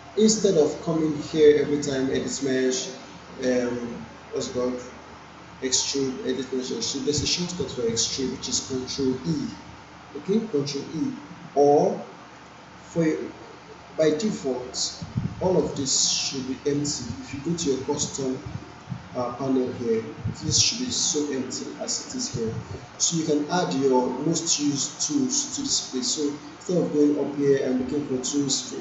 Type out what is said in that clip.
Instead of coming here every time edit mesh, what's it called, extrude, edit mesh, extrude, there's a shortcut for extrude which is Control E. Okay, Control E. Or by default, all of this should be empty. If you go to your custom panel here, this should be so empty as it is here. So you can add your most used tools to this place. So instead of going up here and looking for tools